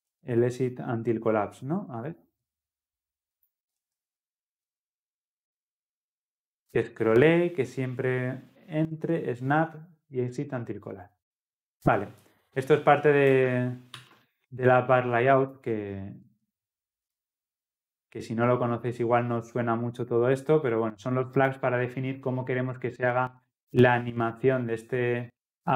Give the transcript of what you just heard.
el exit until collapse, ¿no? A ver. Que scrollee, que siempre entre, snap y exit until collapse. Vale, esto es parte de la bar layout que si no lo conocéis igual no suena mucho todo esto, pero bueno, son los flags para definir cómo queremos que se haga la animación de este